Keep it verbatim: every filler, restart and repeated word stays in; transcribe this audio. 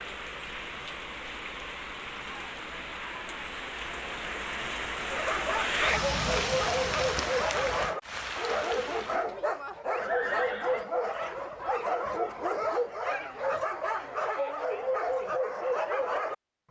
(no speech)